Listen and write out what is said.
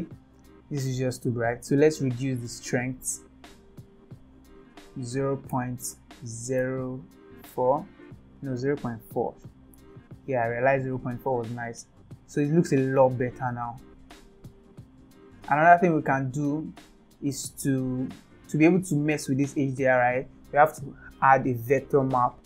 this is just too bright, so let's reduce the strength 0.4. Yeah, I realized 0.4 was nice, so it looks a lot better now. Another thing we can do is to be able to mess with this HDRI, we have to add a vector map